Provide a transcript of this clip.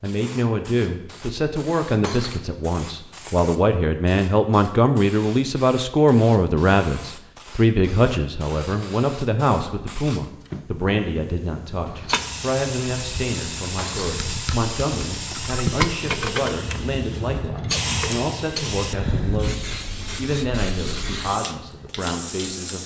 I made no ado, but set to work on the biscuits at once, while the white-haired man helped Montgomery to release about 100 more of the rabbits. 3 big hutches, however, went up to the house with the puma. The brandy I did not touch, for I had an abstainer from my birth. Montgomery, having unshipped the rudder, landed likewise, and all set to work after the loads. Even then I noticed the oddness of the brown faces of